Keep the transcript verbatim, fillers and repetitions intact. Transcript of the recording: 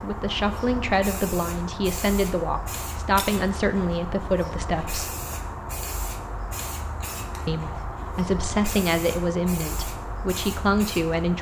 With the shuffling tread of the blind, he ascended the walk, stopping uncertainly at the foot of the steps. As obsessing as it was imminent, which he clung to and enjoyed.